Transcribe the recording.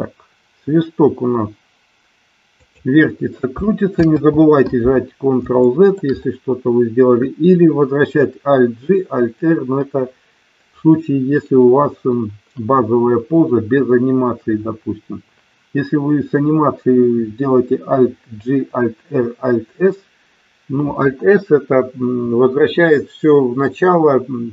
Так, свисток у нас вертится, крутится. Не забывайте жать Ctrl-Z, если что-то вы сделали. Или возвращать Alt-G, Alt-R. Но это в случае, если у вас базовая поза без анимации, допустим. Если вы с анимацией сделаете Alt-G, Alt-R, Alt-S. Ну, Alt-S это возвращает все в начало.